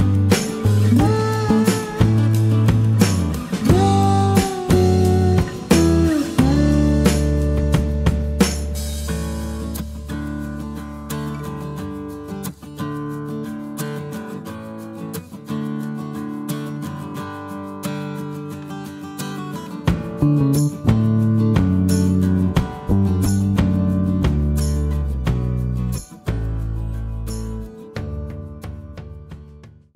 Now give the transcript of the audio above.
(no speech)